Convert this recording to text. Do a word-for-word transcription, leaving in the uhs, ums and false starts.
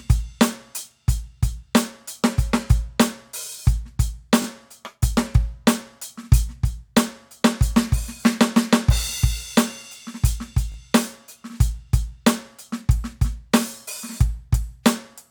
(no speech)